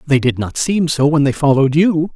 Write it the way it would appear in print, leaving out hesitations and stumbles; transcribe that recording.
They did not seem so when they followed you.